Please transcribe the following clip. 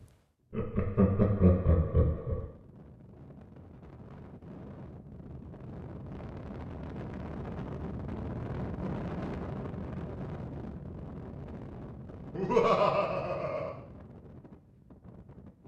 (no speech)